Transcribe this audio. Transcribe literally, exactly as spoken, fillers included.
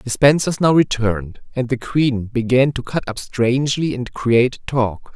The Spencers now returned, and the Queen began to cut up strangely and create talk.